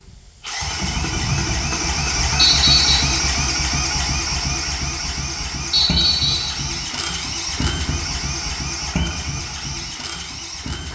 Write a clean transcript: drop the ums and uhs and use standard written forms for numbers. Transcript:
(no speech)